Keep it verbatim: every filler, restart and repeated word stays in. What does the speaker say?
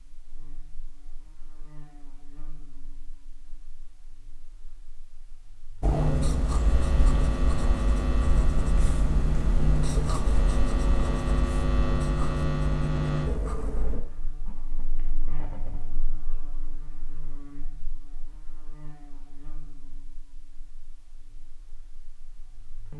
(no speech)